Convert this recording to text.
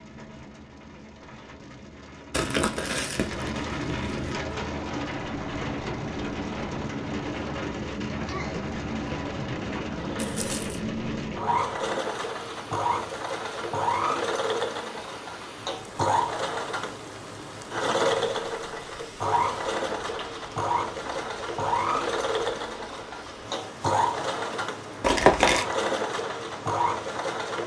(no speech)